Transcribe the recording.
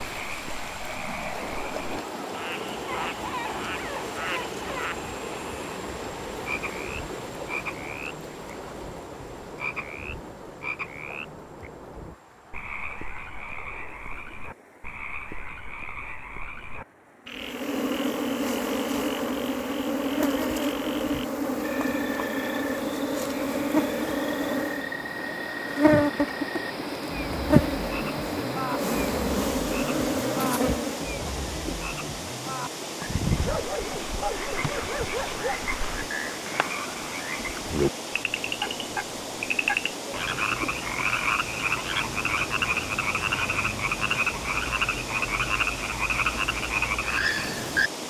(no speech)